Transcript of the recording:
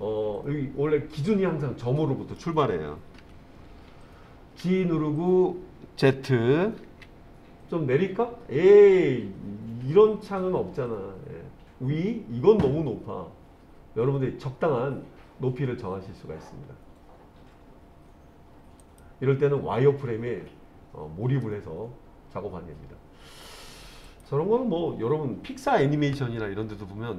여기 원래 기준이 항상 점으로부터 출발해요. G 누르고 Z. 좀 내릴까? 에이, 이런 창은 없잖아. 위? 이건 너무 높아. 여러분들이 적당한 높이를 정하실 수가 있습니다. 이럴 때는 와이어프레임에 몰입을 해서 작업하는 겁니다. 저런 거는 뭐 여러분 픽사 애니메이션이나 이런 데도 보면